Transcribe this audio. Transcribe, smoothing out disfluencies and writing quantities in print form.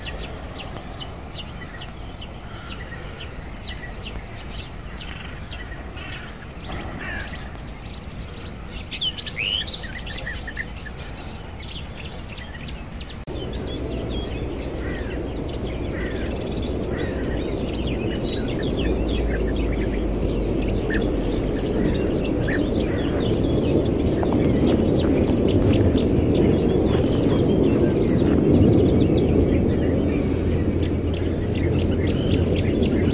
(no speech)